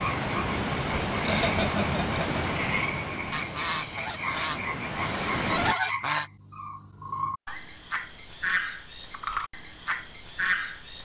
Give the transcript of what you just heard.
(no speech)